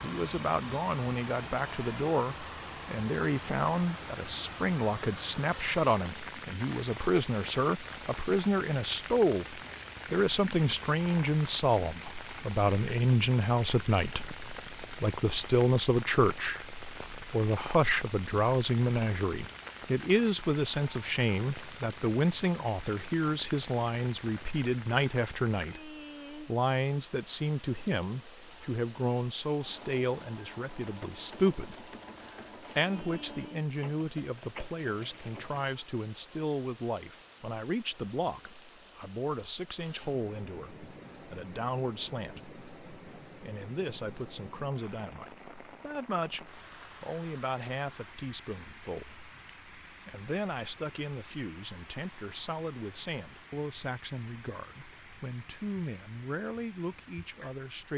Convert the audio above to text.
He was about gone when he got back to the door, and there he found that a spring lock had snapped shut on him, and he was a prisoner, sir, a prisoner in a stove. There is something strange and solemn about an engine house at night, like the stillness of a church, or the hush of a drowsing menagerie. It is with a sense of shame that the wincing author hears his lines repeated night after night, lines that seem to him to have grown so stale and disreputably stupid, and which the ingenuity of the players contrives to instill with life. When I reached the block, I bored a 6-inch hole into her, at a downward slant, and in this I put some crumbs of dynamite. Not much, only about half a teaspoonful. And then I stuck in the fuse and tamped her solid with sand. Anglo-Saxon regard, when two men rarely look each other straight